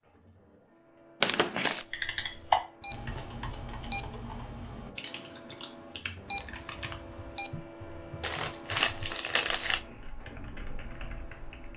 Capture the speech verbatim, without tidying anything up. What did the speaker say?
(no speech)